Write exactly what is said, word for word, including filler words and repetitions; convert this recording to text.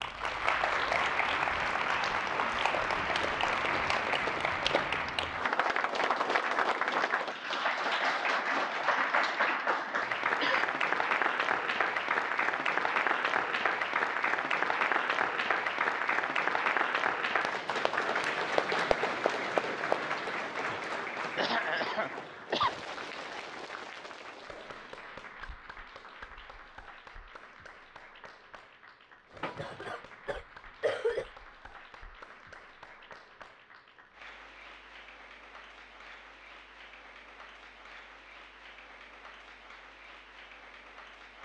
(no speech)